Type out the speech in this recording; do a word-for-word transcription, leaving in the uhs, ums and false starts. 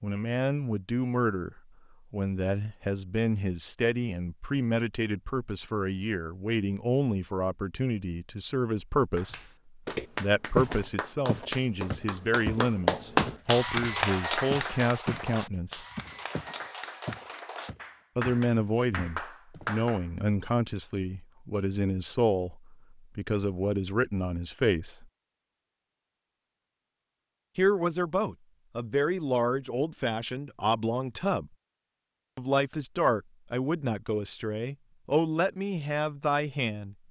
When a man would do murder, when that has been his steady and premeditated purpose for a year, waiting only for opportunity to serve his purpose, that purpose itself changes his very lineaments, alters his whole cast of countenance. Other men avoid him, knowing unconsciously what is in his soul, because of what is written on his face. Here was their boat, a very large, old-fashioned, oblong tub. Life is dark, I would not go astray. Oh, let me have thy hand.